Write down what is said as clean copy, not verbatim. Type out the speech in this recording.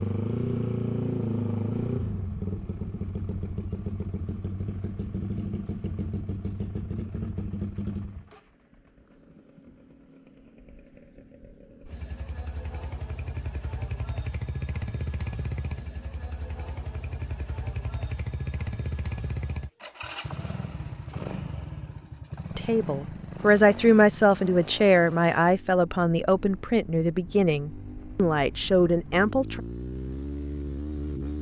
Table, for as I threw myself into a chair, my eye fell upon the open print near the beginning. Light showed an ample